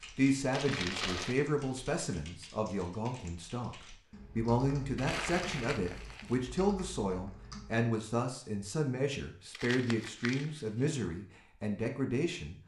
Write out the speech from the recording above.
These savages were favorable specimens of the Algonquin stock, belonging to that section of it which tilled the soil and was thus in some measure spared the extremes of misery and degradation